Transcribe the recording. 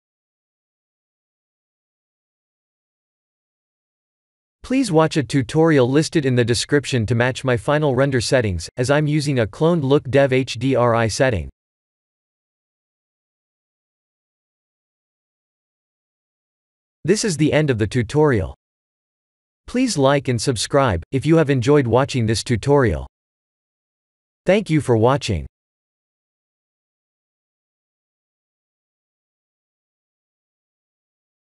Please watch a tutorial listed in the description to match my final render settings, as I'm using a cloned look dev HDRI setting. This is the end of the tutorial. Please like and subscribe if you have enjoyed watching this tutorial. Thank you for watching.